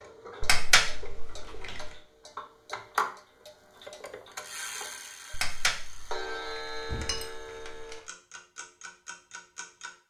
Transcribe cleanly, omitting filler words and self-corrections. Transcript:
(no speech)